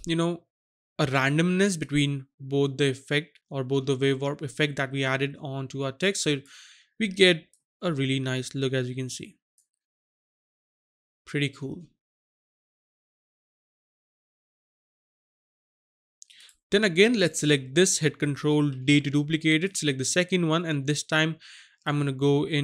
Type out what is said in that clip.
a randomness between both the effect or both the wave warp effect that we added onto our text. So we get a really nice look, as you can see. Pretty cool. Then again, let's select this, hit Control D to duplicate it, select the second one, and this time I'm going to go in